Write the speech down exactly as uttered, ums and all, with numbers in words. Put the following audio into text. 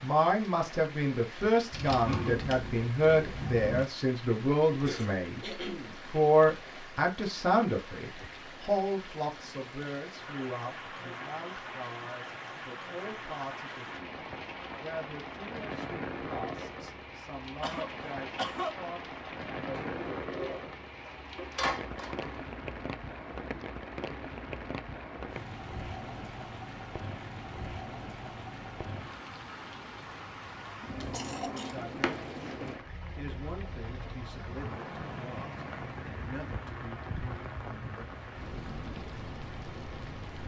Mine must have been the first gun that had been heard there since the world was made, for at the sound of it, whole flocks of birds flew up with loud cries from all parts of the field. There were two or three casks, some large bags of corn, and a little bird. It is one thing to be submitted to God, never to be detained.